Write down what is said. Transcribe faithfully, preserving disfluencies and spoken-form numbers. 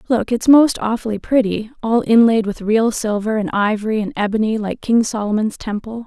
Look, it's most awfully pretty, all inlaid with real silver and ivory and ebony like King Solomon's temple.